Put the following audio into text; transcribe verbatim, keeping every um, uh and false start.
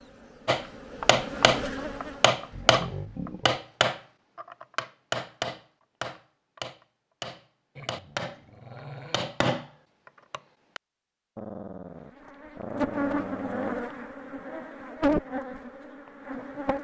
(no speech)